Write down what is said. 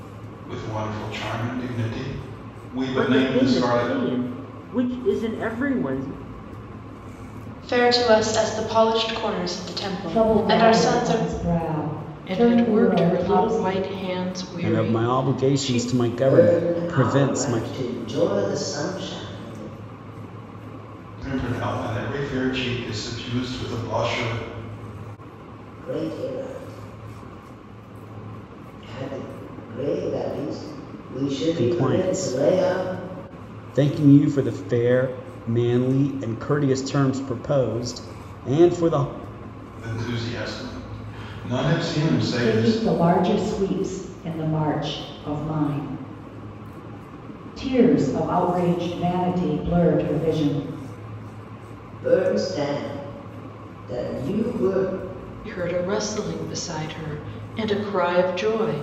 With wonderful charm and dignity, we but named the scarlet, which is in everyone's. Fair to us as the polished corners of the temple, and our sons are. And had worked her little white hands weary. And of my obligations to my government prevents my to enjoy the sunshine. And now, and every fair cheek is suffused with a blush of great era. Having great values, we should be permitted to lay out. Thanking you for the fair, manly, and courteous terms proposed, and for the enthusiasm. None have seen him say this. The larger sweeps in the march of mine. Tears of outraged vanity blurred her vision. Bernstein, that you were. He heard a rustling beside her and a cry of joy.